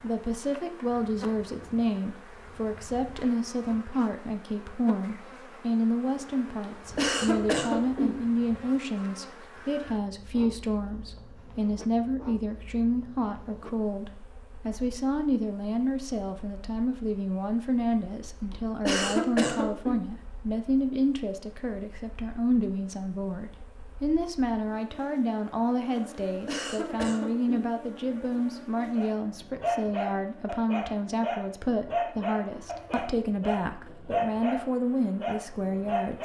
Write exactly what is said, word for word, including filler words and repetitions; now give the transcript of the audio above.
The Pacific well deserves its name, for except in the southern part at Cape Horn, and in the western parts, near the China and Indian Oceans, it has few storms, and is never either extremely hot or cold. As we saw neither land nor sail from the time of leaving Juan Fernandez until our arrival in California, nothing of interest occurred except our own doings on board. In this manner I tarred down all the headstays, but found reading about the jib booms, martingale, and spritsail yard, upon which I was afterwards put, the hardest. Not taken aback, but ran before the wind with square yards.